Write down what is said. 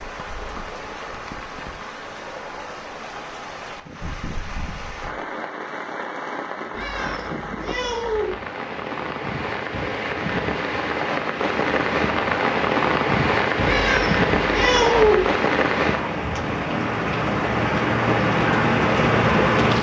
(no speech)